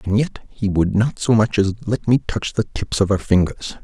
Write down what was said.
and yet he would not so much as let me touch the tips of her fingers.